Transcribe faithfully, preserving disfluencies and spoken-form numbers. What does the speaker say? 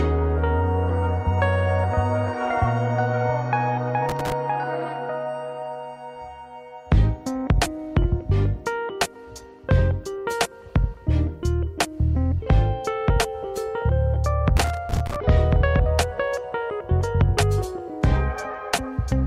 (no speech)